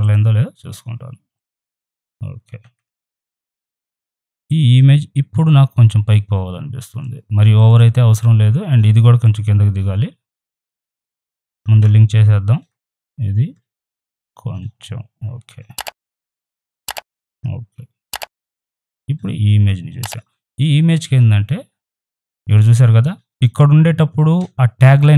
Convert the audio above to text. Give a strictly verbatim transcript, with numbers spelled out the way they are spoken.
అయిందో లేదో చూసుకుంటాను. ఓకే, ఈ ఇమేజ్ ఇప్పుడు నాకు కొంచెం పైకి పోవాలనిపిస్తుంది, మరి ఓవర్ అయితే అవసరం లేదు. అండ్ ఇది కూడా కొంచెం కిందకి దిగాలి. ముందు లింక్ చేసేద్దాం ఇది కొంచెం. ఓకే ఓకే ఇప్పుడు ఈ ఇమేజ్ని చేసాం. ఈ ఇమేజ్కి ఏంటంటే ఇక్కడ చూసారు కదా, ఇక్కడ ఉండేటప్పుడు ఆ ట్యాగ్ లైన్